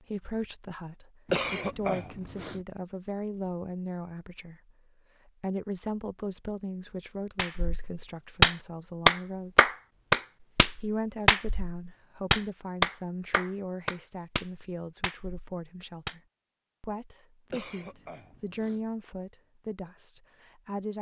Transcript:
He approached the hut. Its door consisted of a very low and narrow aperture, and it resembled those buildings which road laborers construct for themselves along the roads. He went out of the town, hoping to find some tree or haystack in the fields which would afford him shelter. Wet, the heat, the journey on foot, the dust, added